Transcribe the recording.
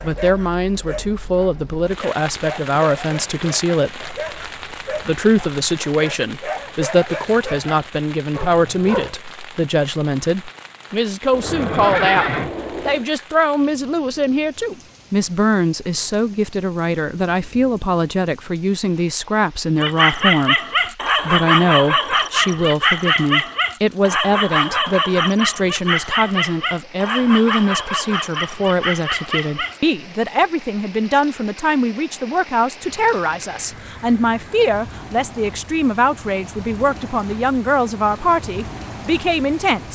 but their minds were too full of the political aspect of our offense to conceal it. The truth of the situation is that the court has not been given power to meet it, the judge lamented. Mrs. Kosu called out. They've just thrown Mrs. Lewis in here, too. Miss Burns is so gifted a writer that I feel apologetic for using these scraps in their raw form, but I know she will forgive me. It was evident that the administration was cognizant of every move in this procedure before it was executed. That everything had been done from the time we reached the workhouse to terrorize us, and my fear, lest the extreme of outrage would be worked upon the young girls of our party, became intense.